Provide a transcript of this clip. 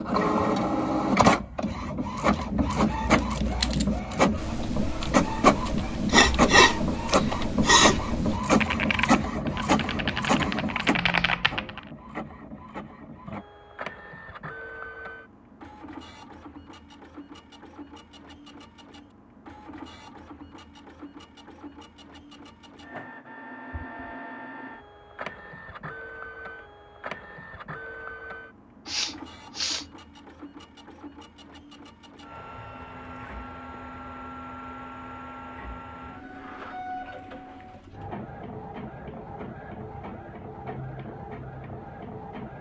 (no speech)